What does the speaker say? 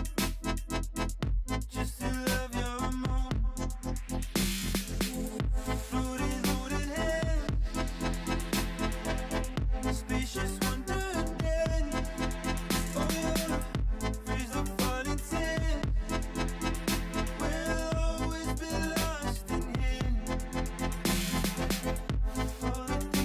(no speech)